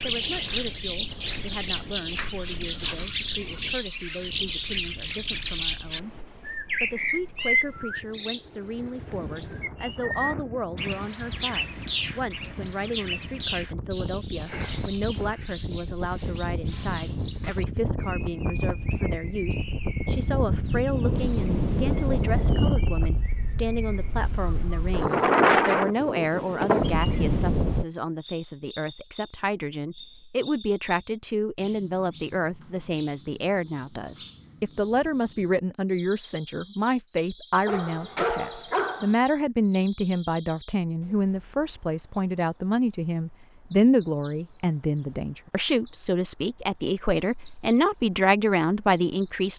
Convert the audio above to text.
There was much ridicule. We had not learned 40 years ago to treat with courtesy those whose opinions are different from our own. But the sweet Quaker preacher went serenely forward, as though all the world were on her side. Once, when riding on the streetcars in Philadelphia, when no black person was allowed to ride inside, every fifth car being reserved for their use, she saw a frail-looking and scantily dressed colored woman standing on the platform in the rain. If there were no air or other gaseous substances on the face of the earth except hydrogen, it would be attracted to and envelop the earth the same as the air now does. If the letter must be written under your censure, my faith, I renounce the task. The matter had been named to him by D'Artagnan, who in the first place pointed out the money to him, then the glory, and then the danger. Or shoot, so to speak, at the equator, and not be dragged around by the increased